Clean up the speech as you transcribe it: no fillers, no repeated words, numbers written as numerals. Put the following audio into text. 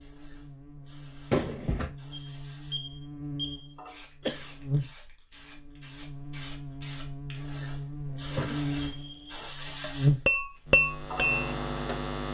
(no speech)